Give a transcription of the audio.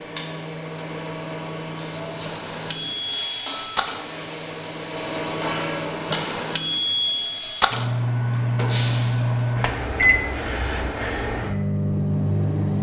(no speech)